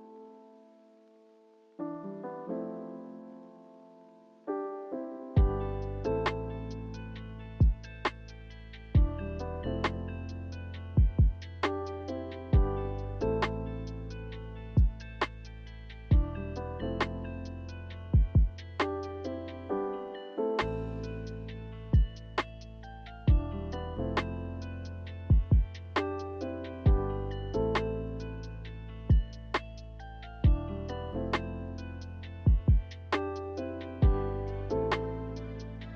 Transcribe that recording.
(no speech)